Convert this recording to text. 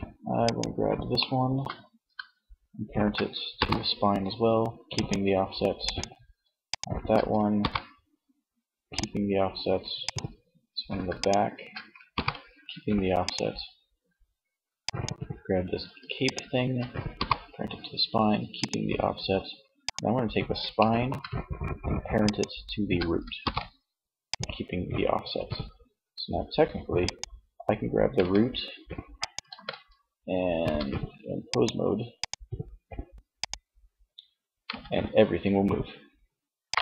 I'm going to grab this one and parent it to the spine as well, keeping the offset at that one, keeping the offset this one in the back, keeping the offset. Grab this cape thing, parent it to the spine, keeping the offset. Now I'm going to take the spine and parent it to the root, keeping the offset. So now technically, I can grab the root and in pose mode, and everything will move.